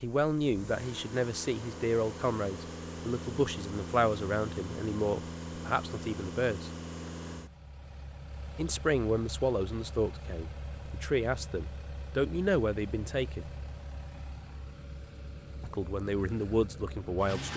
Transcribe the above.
He well knew that he should never see his dear old comrades, the little bushes and the flowers around him, any more, perhaps not even the birds. In spring, when the swallows and the storks came, the tree asked them, "Don't you know where they've been taken?" When they were in the woods looking for wild